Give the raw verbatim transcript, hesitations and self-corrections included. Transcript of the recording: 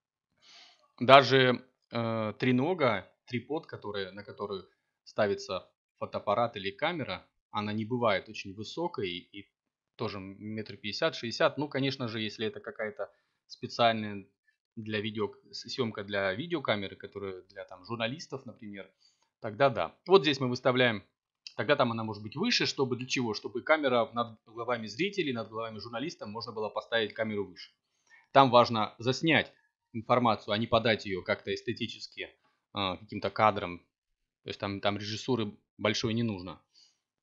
Даже э, тренога, трипод, который, на который ставится фотоаппарат или камера, она не бывает очень высокой, и тоже метр пятьдесят — шестьдесят. Ну, конечно же, если это какая-то специальная для видео, съемка для видеокамеры, которая для там журналистов, например, тогда да. Вот здесь мы выставляем, тогда там она может быть выше, чтобы для чего? Чтобы камера над головами зрителей, над головами журналистов, можно было поставить камеру выше. Там важно заснять информацию, а не подать ее как-то эстетически, каким-то кадром. То есть там, там режиссуры большой не нужно.